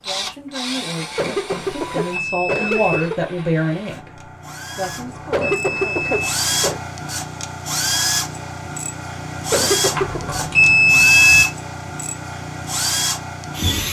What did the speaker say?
Wash and drain the eggs. Keep them in salt and water that will bear an egg. Seconds pour.